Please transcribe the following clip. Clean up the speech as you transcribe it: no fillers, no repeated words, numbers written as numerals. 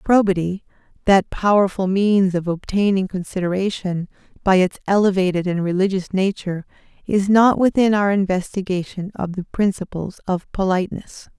Probity, that powerful means of obtaining consideration by its elevated and religious nature, is not within our investigation of the principles of politeness.